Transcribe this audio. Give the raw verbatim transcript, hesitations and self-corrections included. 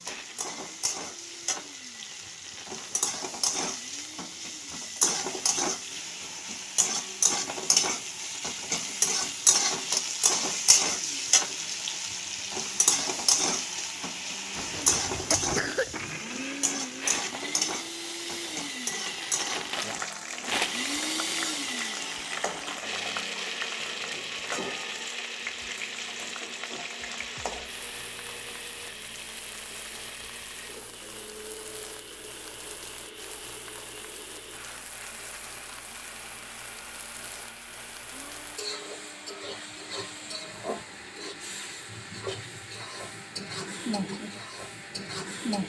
Nah, nah.